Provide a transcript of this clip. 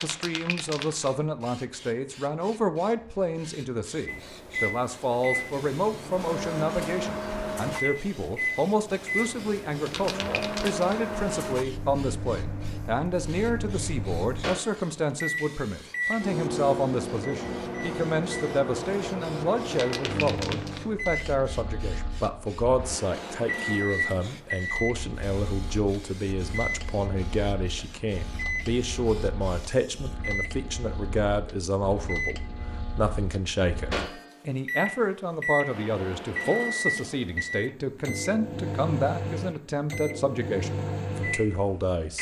The streams of the southern Atlantic states ran over wide plains into the sea. Their last falls were remote from ocean navigation, and their people, almost exclusively agricultural, resided principally on this plain, and as near to the seaboard as circumstances would permit. Planting himself on this position, he commenced the devastation and bloodshed which followed to effect our subjugation. But for God's sake, take care of him, and caution our little Jewel to be as much upon her guard as she can. Be assured that my attachment and affectionate regard is unalterable. Nothing can shake it. Any effort on the part of the others to force a seceding state to consent to come back is an attempt at subjugation. For 2 whole days.